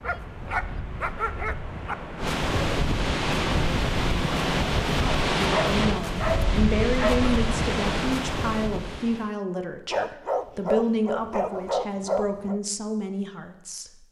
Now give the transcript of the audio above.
And buried in midst of a huge pile of futile literature, the building up of which has broken so many hearts.